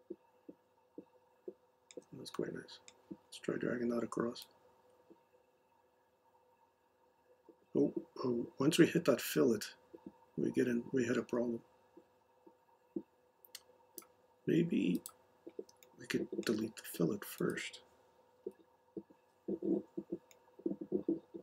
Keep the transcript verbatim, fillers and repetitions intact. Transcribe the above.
That's quite nice. Let's try dragging that across. Oh, oh, once we hit that fillet, we get in, we hit a problem. Maybe we could delete the fillet first.